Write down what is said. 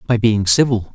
by being civil.